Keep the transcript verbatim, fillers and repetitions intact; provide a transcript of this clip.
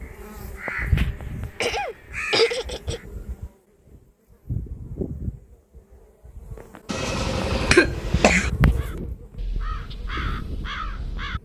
(no speech)